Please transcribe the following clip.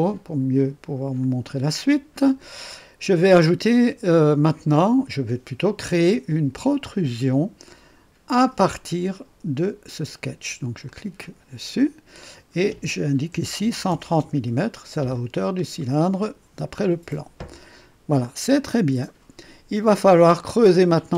Pour mieux pouvoir vous montrer la suite, je vais ajouter maintenant, je vais plutôt créer une protrusion à partir de ce sketch. Donc je clique dessus et j'indique ici 130 mm, c'est la hauteur du cylindre d'après le plan. Voilà, c'est très bien. Il va falloir creuser maintenant